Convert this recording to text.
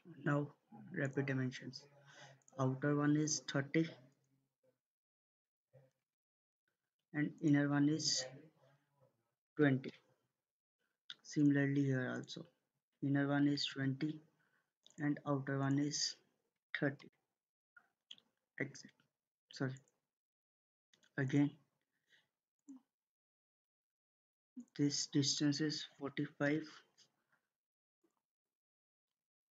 Now rapid dimensions. Outer one is 30 and inner one is 20. Similarly here also. Inner one is 20 and outer one is 30. Again this distance is 45